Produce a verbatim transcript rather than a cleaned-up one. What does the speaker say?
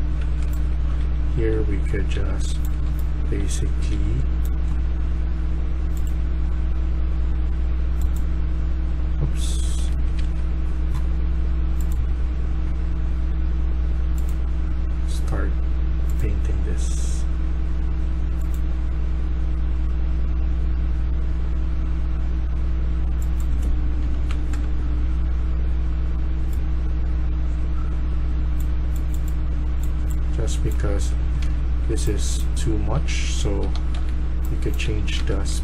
Here we could just basically oops start painting this. Just because this is too much, so you could change the